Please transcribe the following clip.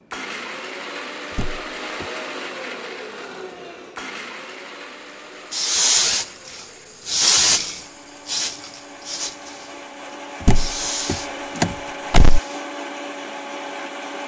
(no speech)